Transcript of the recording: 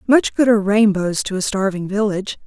Much good are rainbows to a starving village.